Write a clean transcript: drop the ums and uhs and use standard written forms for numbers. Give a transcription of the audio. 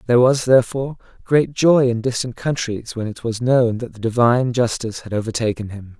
There was, therefore, great joy in distant countries when it was known that the divine justice had overtaken him.